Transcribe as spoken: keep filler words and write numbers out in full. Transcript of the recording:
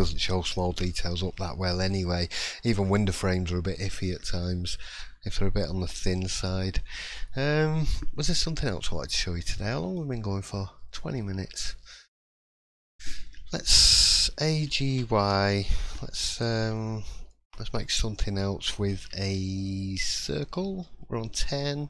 doesn't show small details up that well anyway. Even window frames are a bit iffy at times if they're a bit on the thin side. Um, was there something else I wanted to show you today? How long have we been going for? twenty minutes. Let's A G Y. Let's um, let's make something else with a circle. We're on ten.